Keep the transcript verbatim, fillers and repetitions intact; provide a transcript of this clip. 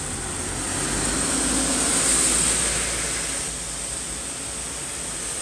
(no speech)